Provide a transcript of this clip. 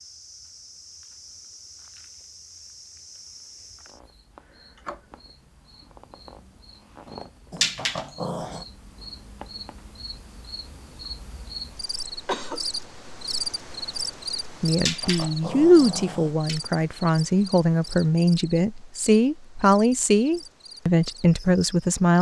"A beautiful one," cried Phronsie, holding up her mangy bit. "See, Polly, see," Eva interposed with a smile.